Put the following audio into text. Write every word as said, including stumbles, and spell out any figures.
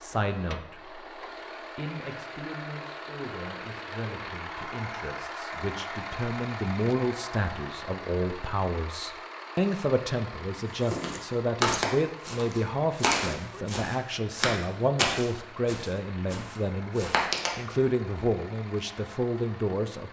Side note: inexperience order is relative to interests, which determine the moral status of all powers. The length of a temple is adjusted so that its width may be half its length and the actual cella one-fourth greater in length than in width, including the wall in which the folding doors are